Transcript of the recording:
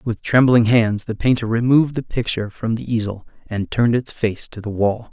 With trembling hands, the painter removed the picture from the easel and turned its face to the wall.